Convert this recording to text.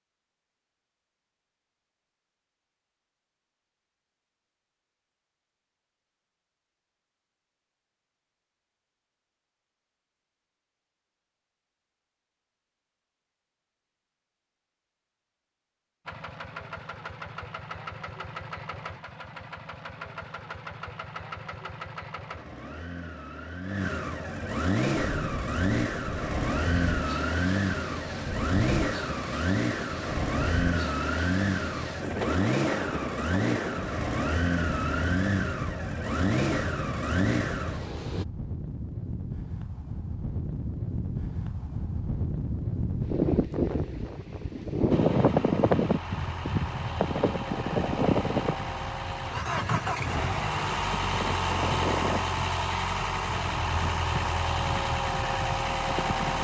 (no speech)